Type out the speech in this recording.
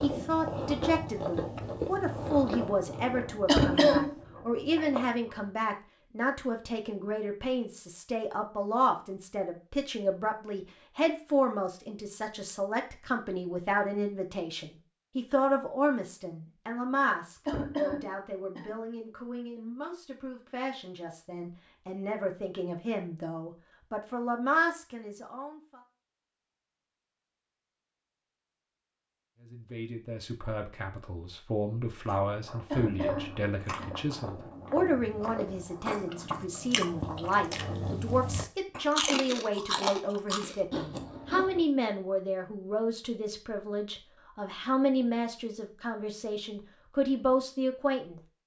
He thought dejectedly what a fool he was ever to have come back, or even having come back not to have taken greater pains to stay up aloft instead of pitching abruptly head foremost into such a select company without an invitation. He thought of Ormiston and La Masque. No doubt they were billing and cooing in most approved fashion just then, and never thinking of him, though, but for La Masque and his own has invaded their superb capitals, formed of flowers and foliage delicately chiseled. Ordering one of his attendants to precede him with a light, the dwarf skipped jauntily away to gloat over his victim. How many men were there who rose to this privilege? Of how many masters of conversation could he boast the acquaintance?